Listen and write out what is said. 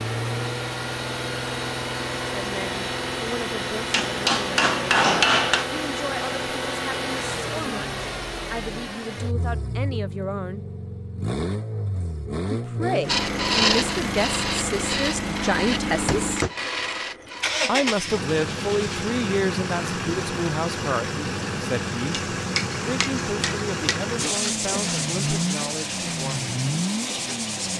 And then one of the gifts that you enjoy other people's happiness so much. I believe you would do without any of your own. Pray, Mr. Guest's sister's giantesses? I must have lived fully 3 years in that secluded schoolhouse garden, said he, drinking thirstily of the ever-flowing fount of Olympus knowledge before me.